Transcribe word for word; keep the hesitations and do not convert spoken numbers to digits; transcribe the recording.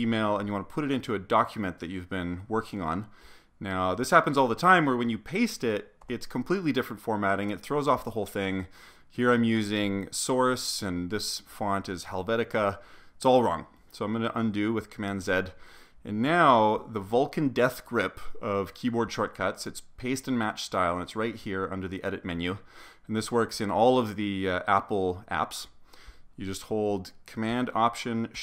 email and you want to put it into a document that you've been working on. Now, this happens all the time where when you paste it, it's completely different formatting. It throws off the whole thing. Here I'm using Source, and this font is Helvetica. It's all wrong. So I'm going to undo with Command Z. And now the Vulkan death grip of keyboard shortcuts, it's paste and match style, and it's right here under the edit menu. And this works in all of the uh, Apple apps. You just hold Command Option